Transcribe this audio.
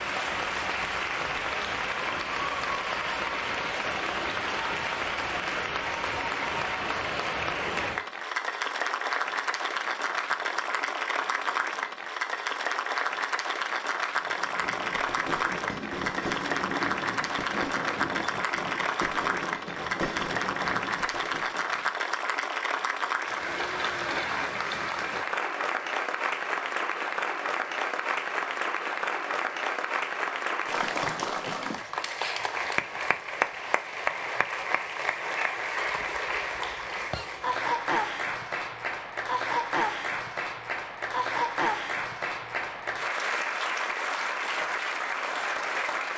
(no speech)